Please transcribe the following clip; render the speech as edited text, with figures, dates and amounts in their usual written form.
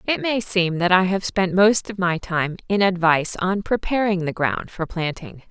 It may seem that I have spent most of my time in advice on preparing the ground for planting.